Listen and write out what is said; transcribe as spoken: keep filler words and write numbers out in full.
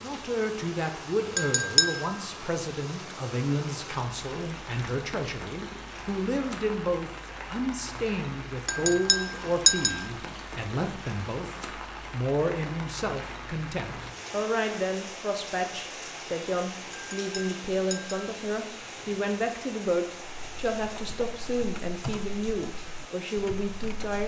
Daughter to that good Earl, once President of England's Council and her Treasury, who lived in both unstained with gold or fee, and left them both more in himself content. "All right then, Crosspatch," said John, leaving the pail in front of her. He went back to the boat. "She'll have to stop soon and feed the mule, or she will be too tired